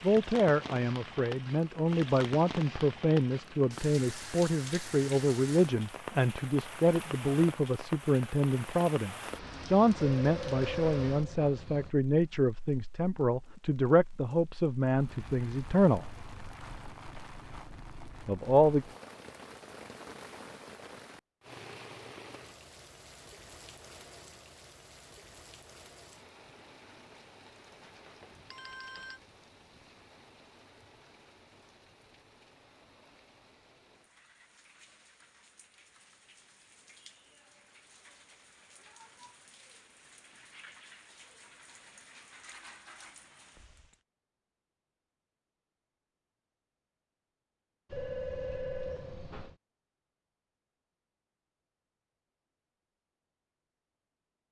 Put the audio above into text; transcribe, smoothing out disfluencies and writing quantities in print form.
Voltaire, I am afraid, meant only by wanton profaneness to obtain a sportive victory over religion, and to discredit the belief of a superintending providence. Johnson meant by showing the unsatisfactory nature of things temporal to direct the hopes of man to things eternal. Of all the